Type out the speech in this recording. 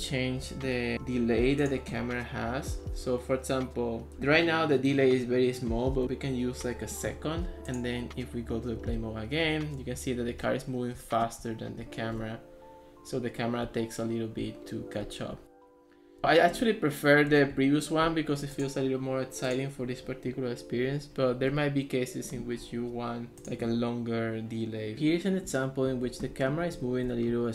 change the delay that the camera has. So for example, right now the delay is very small, but we can use like a second, and then if we go to the play mode again, you can see that the car is moving faster than the camera, so the camera takes a little bit to catch up. I actually prefer the previous one because it feels a little more exciting for this particular experience, but there might be cases in which you want like a longer delay. Here's an example in which the camera is moving a little